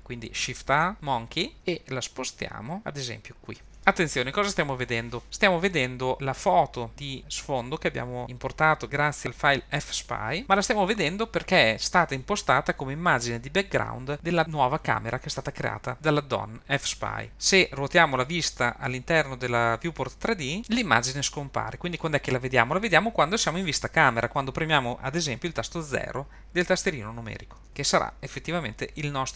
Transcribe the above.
quindi Shift A, Monkey, e la spostiamo ad esempio qui. Attenzione, cosa stiamo vedendo? Stiamo vedendo la foto di sfondo che abbiamo importato grazie al file fspy, ma la stiamo vedendo perché è stata impostata come immagine di background della nuova camera che è stata creata dall'add-on fspy. Se ruotiamo la vista all'interno della viewport 3D, l'immagine scompare. Quindi quando è che la vediamo? La vediamo quando siamo in vista camera, quando premiamo ad esempio il tasto 0 del tastierino numerico, che sarà effettivamente il nostro